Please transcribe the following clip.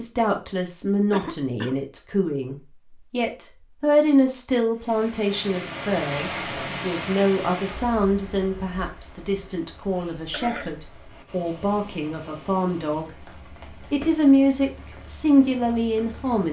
doubtless monotony in its cooing, yet heard in a still plantation of firs, with no other sound than perhaps the distant call of a shepherd or barking of a farm dog, it is a music singularly in harmony